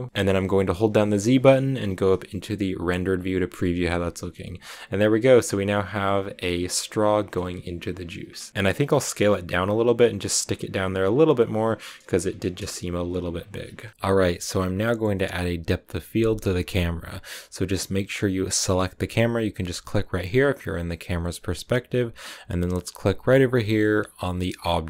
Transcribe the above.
And then I'm going to hold down the Z button and go up into the rendered view to preview how that's looking. And there we go. So we now have a straw going into the juice. And I think I'll scale it down a little bit and just stick it down there a little bit more because it did just seem a little bit big. All right, so I'm now going to add a depth of field to the camera. So just make sure you select the camera. You can just click right here if you're in the camera's perspective. And then let's click right over here on the object